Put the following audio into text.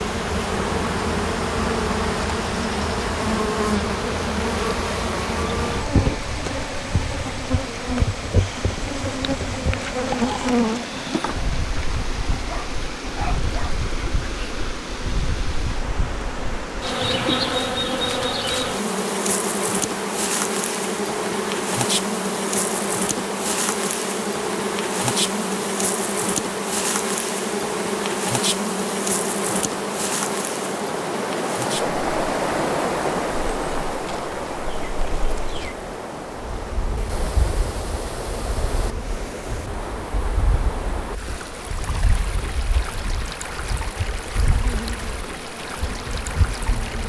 (no speech)